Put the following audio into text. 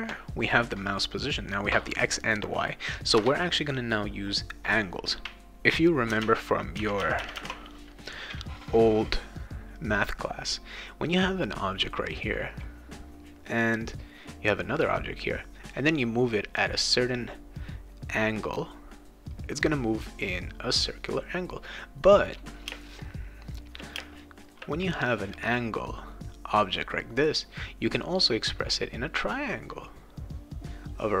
we have the mouse position. Now we have the X and the Y. So we're actually going to now use angles. If you remember from your old math class, when you have an object right here and you have another object here, and then you move it at a certain angle, it's going to move in a circular angle. But when you have an angle object like this, you can also express it in a triangle of a